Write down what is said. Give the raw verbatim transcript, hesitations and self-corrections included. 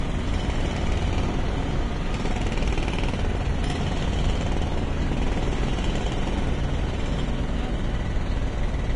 (no speech)